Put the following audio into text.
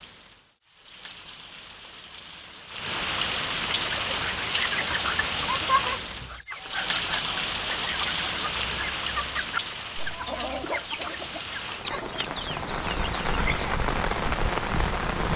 (no speech)